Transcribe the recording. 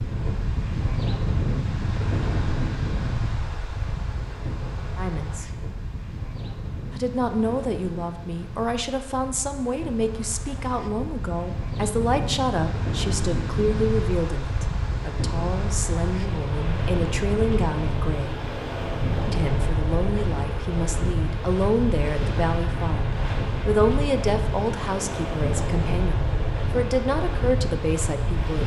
Diamonds. I did not know that you loved me, or I should have found some way to make you speak out long ago. As the light shot up, she stood clearly revealed in it. A tall, slender woman in a trailing gown of gray. To him, for the lonely life he must lead, alone there at the Valley Farm, with only a deaf old housekeeper as a companion, for it did not occur to the Bayside people